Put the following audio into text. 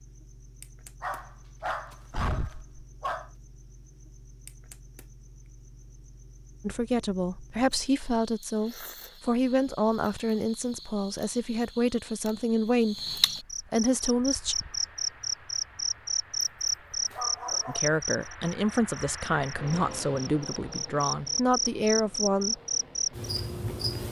Unforgettable. Perhaps he felt it so, for he went on after an instant's pause, as if he had waited for something in vain, and his tone was character. An inference of this kind could not so indubitably be drawn. Not the air of one